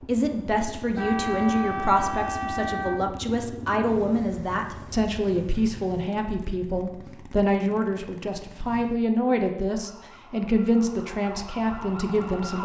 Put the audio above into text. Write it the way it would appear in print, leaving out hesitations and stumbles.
Is it best for you to injure your prospects for such a voluptuous, idle woman as that? Essentially a peaceful and happy people, the Nyjorders were justifiably annoyed at this and convinced the tramp's captain to give them some